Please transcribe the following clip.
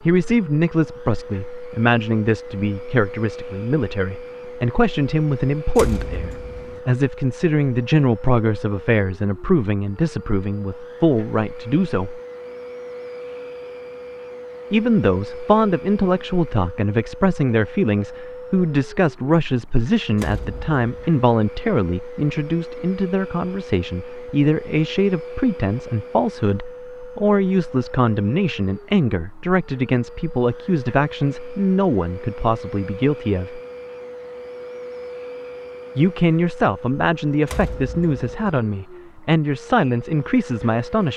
He received Nicholas brusquely, imagining this to be characteristically military, and questioned him with an important air, as if considering the general progress of affairs and approving and disapproving with full right to do so. Even those fond of intellectual talk and of expressing their feelings who discussed Russia's position at the time involuntarily introduced into their conversation either a shade of pretense and falsehood, or useless condemnation and anger directed against people accused of actions no one could possibly be guilty of. You can yourself imagine the effect this news has had on me, and your silence increases my astonishment.